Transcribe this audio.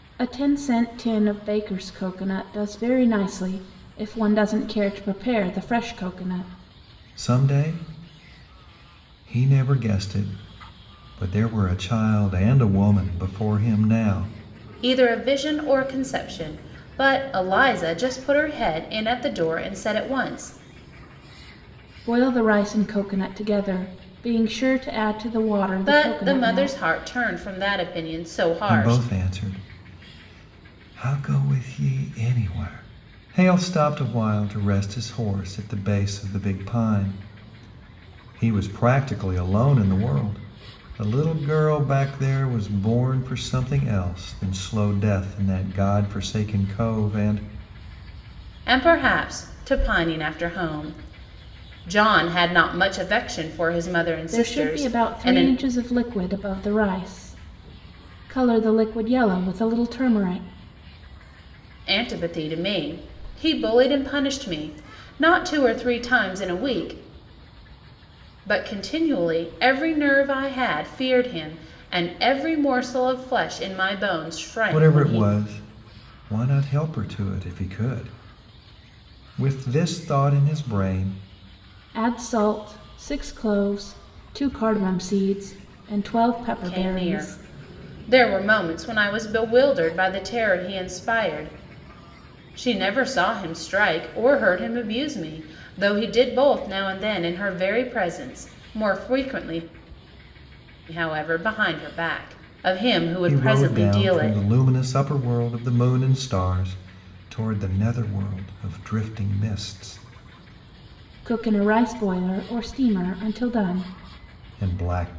A 10-cent tin of Baker's cocoanut does very nicely if one doesn't care to prepare the fresh cocoanut. Someday, he never guessed it, but there were a child and a woman before him now. Either a vision or a conception, but Eliza just put her head in at the door and said at once, "Boil the rice and coconut together, being sure to add to the water the coconut milk." But the mother's heart turned from that opinion so harsh. And both answered, "I'll go with ye anywhere." Hale stopped a while to rest his horse at the base of the big pine. He was practically alone in the world. The little girl back there was born for something else than slow death in that God-forsaken cove and perhaps to pining after home. John had not much affection for his mother and sisters. There should be about 3 inches of liquid above the rice. Color the liquid yellow with a little turmeric. Antipathy to me. He bullied and punished me, not 2 or 3 times in a week, but continually. Every nerve I had feared him, and every morsel of flesh in my bones shrank. Whatever it was, why not help her to it if he could? With this thought in his brain, add salt, 6 cloves, 2 cardamom seeds, and 12 pepper berries. There were moments when I was bewildered by the terror he inspired. She never saw him strike or heard him abuse me, though he did both now and then in her very presence, more frequently, however, behind her back, of him who would presently deal it. He rode down from the luminous upper world of the moon and stars toward the nether world of drifting mists. Cook in a rice boiler or steamer until done. And black